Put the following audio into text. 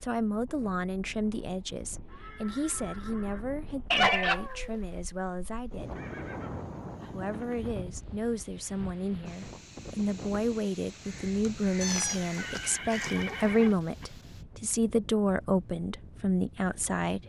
So I mowed the lawn and trimmed the edges, and he said he never had the boy trim it as well as I did. Whoever it is knows there's someone in here, and the boy waited with the new broom in his hand, expecting every moment to see the door opened from the outside.